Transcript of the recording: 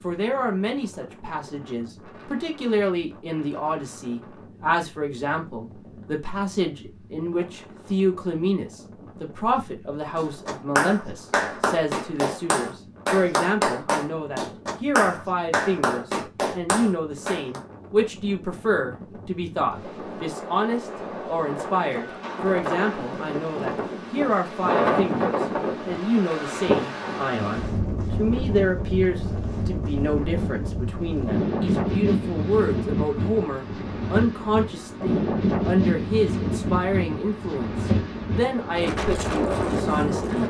For there are many such passages, particularly in the Odyssey, as for example, the passage in which Theoclymenus, the prophet of the house of Melampus, says to the suitors, for example, I know that here are 5 fingers, and you know the same. Which do you prefer to be thought, dishonest or inspired? For example, I know that here are 5 fingers, and you know the same, Ion. To me there appears to be no difference between them. These beautiful words about Homer unconsciously under his inspiring influence. Then I equip you with dishonesty